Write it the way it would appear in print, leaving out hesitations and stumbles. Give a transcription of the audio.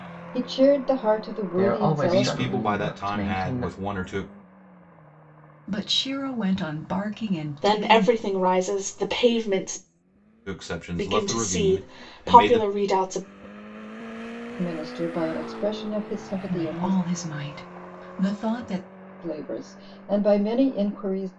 He cheered the heart of the worthy. These people by that time had with one or two. But Shiro went on barking and then everything rises. The pavements begin to see popular readouts of minister by an expression of his sympathy and all his might. The thought that labors, and by many inquiries